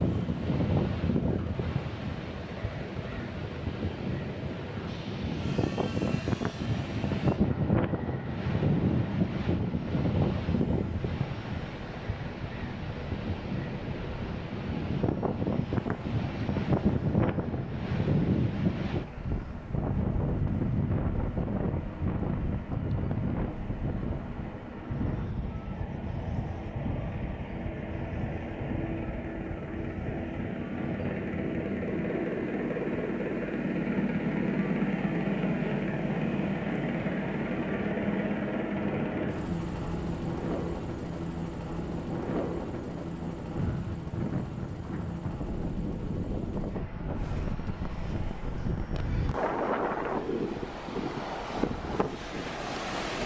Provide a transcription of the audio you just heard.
(no speech)